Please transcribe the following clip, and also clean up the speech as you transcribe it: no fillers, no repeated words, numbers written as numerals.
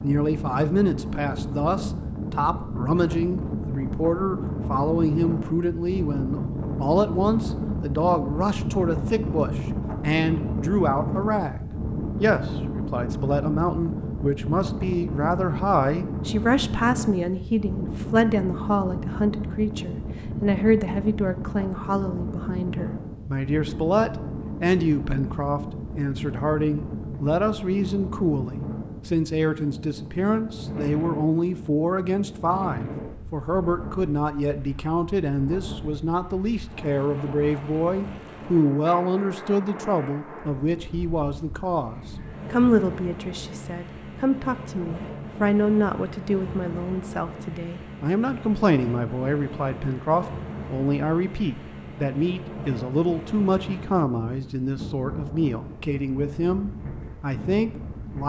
Nearly 5 minutes passed thus, Top rummaging, the reporter following him prudently, when all at once the dog rushed toward a thick bush and drew out a rag. "Yes," replied Spilett, "a mountain which must be rather high." She rushed past me unheeding and fled down the hall like a hunted creature, and I heard the heavy door clang hollowly behind her. "My dear Spilett, and you, Pencroft," answered Harding, "let us reason coolly. Since Ayrton's disappearance, they were only 4 against 5, for Herbert could not yet be counted, and this was not the least care of the brave boy, who well understood the trouble of which he was the cause. "Come, little Beatrice," she said, "come talk to me, for I know not what to do with my lone self today." "I am not complaining, my boy," replied Pencroft, "only I repeat that meat is a little too much economized in this sort of meal. Indicating with him, I think,